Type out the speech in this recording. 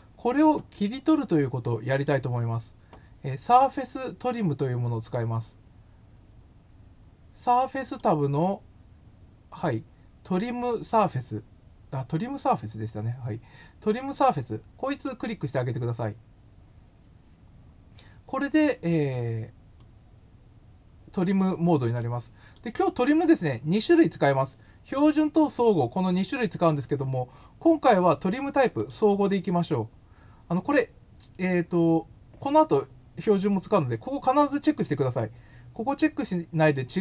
これを切り取るということをやりたいと思います。サーフェストリムというものを使います。サーフェスタブの、トリムサーフェス。トリムサーフェスでしたね。トリムサーフェス。こいつクリックしてあげてください。これで、トリムモードになります。で、今日トリムですね、2種類使います。標準と相互、この2種類使うんですけども、今回はトリムタイプ、相互でいきましょう。これ、この後、標準も使うので、ここ必ずチェックしてください。ここチェックしないで違